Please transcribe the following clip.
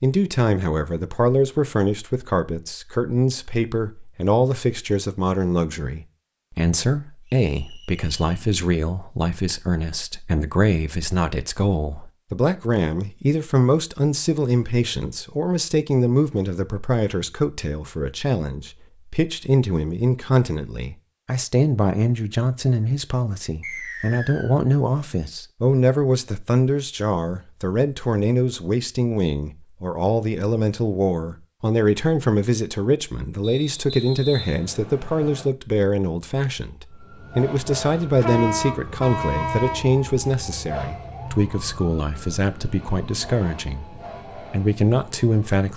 In due time, however, the parlors were furnished with carpets, curtains, paper, and all the fixtures of modern luxury. Answer A. Because life is real, life is earnest, and the grave is not its goal. The black ram, either from most uncivil impatience or mistaking the movement of the proprietor's coat tail for a challenge, pitched into him incontinently. I stand by Andrew Johnson and his policy, and I don't want no office. Oh, never was the thunder's jar, the red tornado's wasting wing, or all the elemental war. On their return from a visit to Richmond, the ladies took it into their heads that the parlors looked bare and old-fashioned, and it was decided by them in secret conclave that a change was necessary. The week of school life is apt to be quite discouraging, and we cannot too emphatically